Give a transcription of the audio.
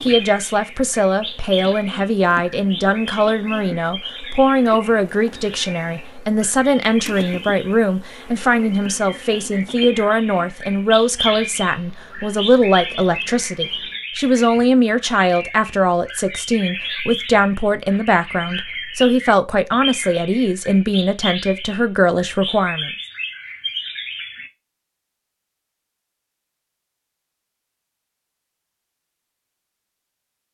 He had just left Priscilla, pale and heavy-eyed in dun-colored merino, poring over a Greek dictionary, and the sudden entering the bright room and finding himself facing Theodora North in rose-colored satin was a little like electricity. She was only a mere child, after all, at 16, with Downport in the background, so he felt quite honestly at ease in being attentive to her girlish requirements.